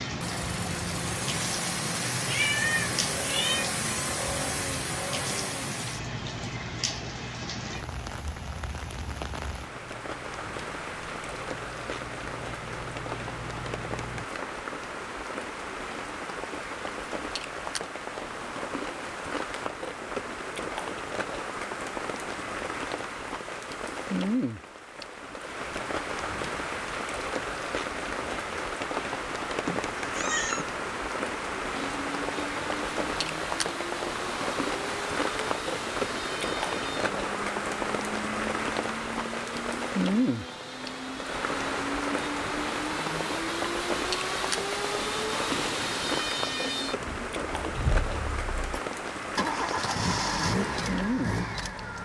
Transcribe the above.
(no speech)